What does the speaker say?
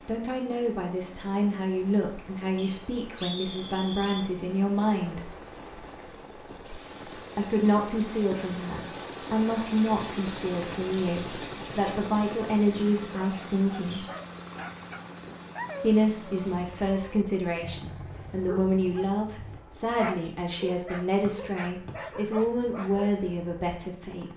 Don't I know by this time how you look and how you speak when Mrs. Van Brandt is in your mind?" I could not conceal from her, and must not conceal from you, that the vital energies I was thinking. Happiness is my first consideration, and the woman you love, sadly as she has been led astray, is a woman worthy of a better fate.